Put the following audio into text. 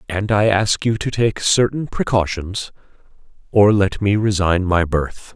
and I ask you to take certain precautions, or let me resign my berth.